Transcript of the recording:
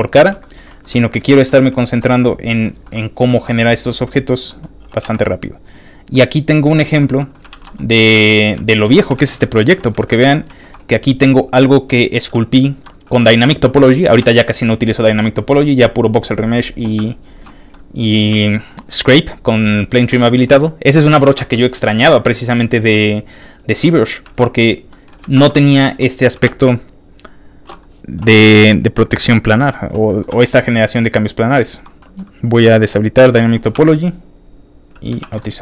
por cara, sino que quiero estarme concentrando en cómo generar estos objetos bastante rápido. Y aquí tengo un ejemplo de lo viejo que es este proyecto, porque vean que aquí tengo algo que esculpí con Dynamic Topology. Ahorita ya casi no utilizo Dynamic Topology, ya puro Voxel Remesh y Scrape con Plane Trim habilitado. Esa es una brocha que yo extrañaba precisamente de ZBrush, porque no tenía este aspecto de protección planar o esta generación de cambios planares. Voy a deshabilitar Dynamic Topology y a utilizar